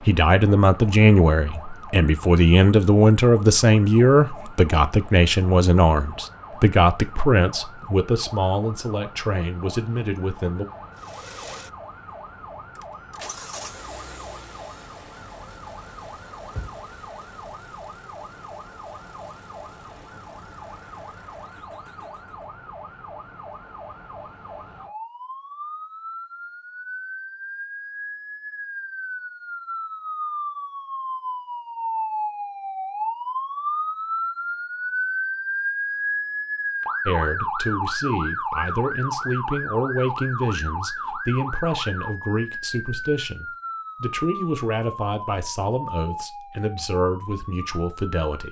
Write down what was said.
He died in the month of January, and before the end of the winter of the same year, the Gothic nation was in arms. The Gothic prince, with a small and select train, was admitted within the to receive, either in sleeping or waking visions, the impression of Greek superstition. The treaty was ratified by solemn oaths and observed with mutual fidelity.